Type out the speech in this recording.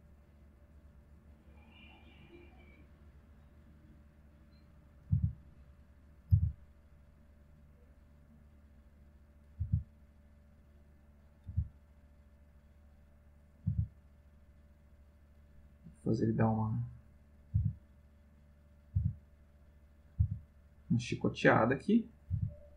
Vou fazer ele dar uma chicoteada aqui.